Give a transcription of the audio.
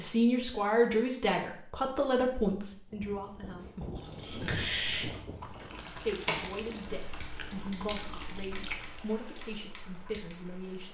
The senior squire drew his dagger, cut the leather points, and drew off the helm. It was as white as death, and convulsed with rage, mortification, and bitter humiliation.